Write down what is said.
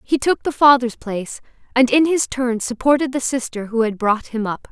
He took the father's place, and in his turn supported the sister who had brought him up.